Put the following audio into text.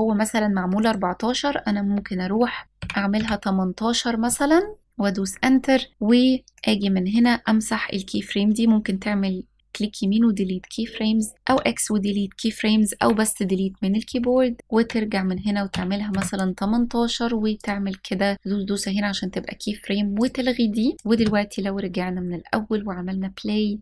هو مثلا معمولة 14، أنا ممكن أروح أعملها 18 مثلا وأدوس انتر وأجي من هنا أمسح الكي فريم دي. ممكن تعمل كليك يمين وديليت كي فريمز، أو اكس وديليت كي فريمز، أو بس ديليت من الكيبورد وترجع من هنا وتعملها مثلا 18 وتعمل كده دوسة هنا عشان تبقى كي فريم وتلغي دي. ودلوقتي لو رجعنا من الأول وعملنا بلاي